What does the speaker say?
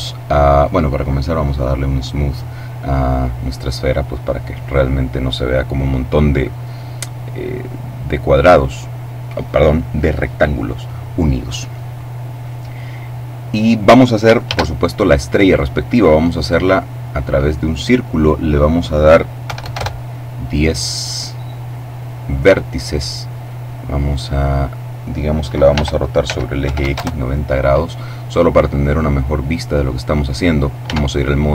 bueno, para comenzar vamos a darle un smooth a nuestra esfera, pues para que realmente no se vea como un montón de cuadrados, perdón, de rectángulos unidos. Y vamos a hacer, por supuesto, la estrella respectiva. Vamos a hacerla a través de un círculo. Le vamos a dar 10 vértices. Vamos a, digamos que la vamos a rotar sobre el eje X 90 grados, solo para tener una mejor vista de lo que estamos haciendo. Vamos a ir al modo